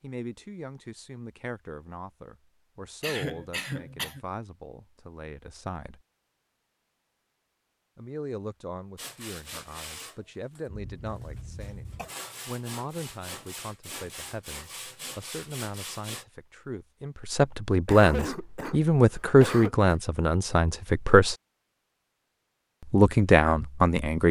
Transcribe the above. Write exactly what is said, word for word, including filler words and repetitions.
he may be too young to assume the character of an author, or so old as to make it advisable to lay it aside. Amelia looked on with fear in her eyes, but she evidently did not like to say anything. When in modern times we contemplate the heavens, a certain amount of scientific truth imperceptibly blends, even with the cursory glance of an unscientific person looking down on the angry